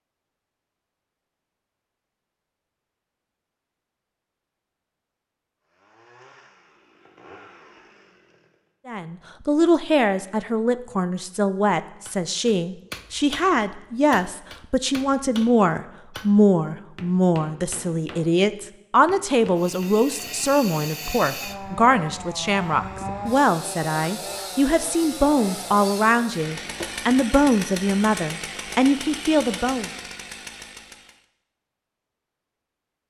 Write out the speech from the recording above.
Then, the little hairs at her lip corners still wet, says she. She had, yes, but she wanted more, the silly idiot. On the table was a roast sirloin of pork, garnished with shamrocks. Well, said I, you have seen bones all around you, and the bones of your mother, and you can feel the bones.